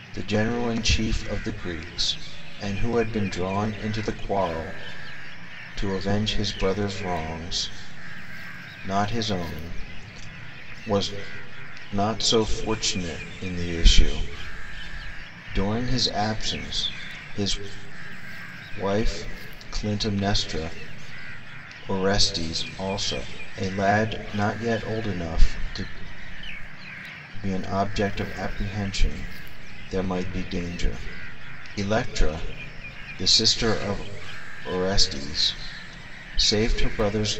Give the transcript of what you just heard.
the general-in-chief of the Greeks, and who had been drawn into the quarrel to avenge his brother's wrongs, not his own, was not so fortunate in the issue. During his absence, his wife Clytemnestra, Orestes also, a lad not yet old enough to be an object of apprehension, there might be danger. Electra, the sister of Orestes, saved her brother's